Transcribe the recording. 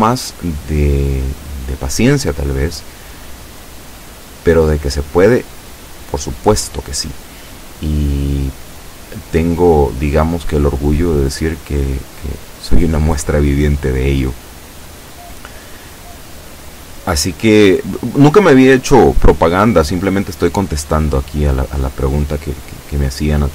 más de paciencia tal vez, pero de que se puede, por supuesto que sí. Y tengo, digamos, que el orgullo de decir que soy una muestra viviente de ello. Así que nunca me había hecho propaganda, simplemente estoy contestando aquí a la pregunta que me hacían